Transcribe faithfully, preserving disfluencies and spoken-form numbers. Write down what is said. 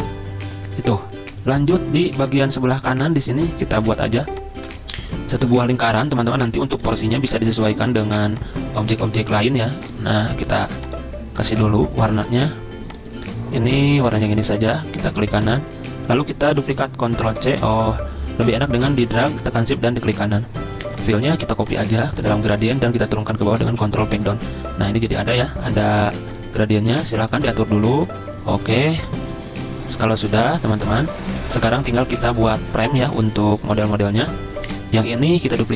Itu. Lanjut di bagian sebelah kanan di sini kita buat aja satu buah lingkaran, teman-teman. Nanti untuk porsinya bisa disesuaikan dengan objek-objek lain ya. Nah, kita kasih dulu warnanya. Ini warnanya gini saja. Kita klik kanan. Lalu kita duplikat Ctrl C. Oh, lebih enak dengan di drag, tekan shift dan diklik kanan. Filenya kita copy aja ke dalam gradien dan kita turunkan ke bawah dengan Ctrl Paint Down. Nah, ini jadi ada ya, ada gradiennya. Silahkan diatur dulu. Oke. Kalau sudah, teman-teman, sekarang tinggal kita buat frame ya untuk model-modelnya. Yang ini kita duplikasi